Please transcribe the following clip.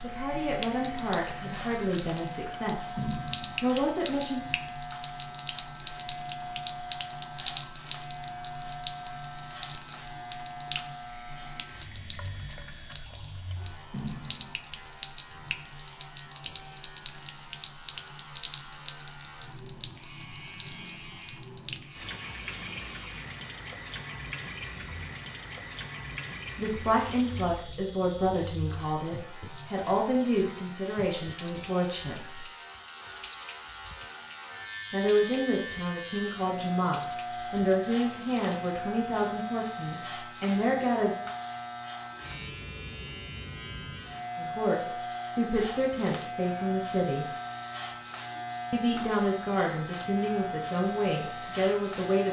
The party at Renham Park had hardly been a success, nor was it much This black influx, as Lord Brotherton called it, had all been due to consideration for his lordship. Now there was in this town a king called Jermach, under whose hand were 20,000 horsemen, and there gathered horse, who pitched their tents facing the city. He beat down this guard, and descending with its own weight, together with the weight of